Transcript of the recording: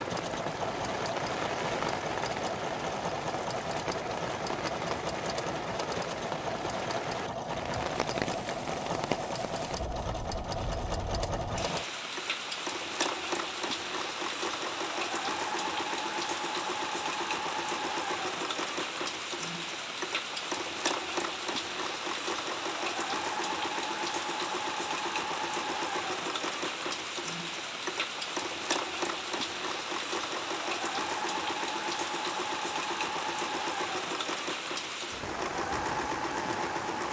(no speech)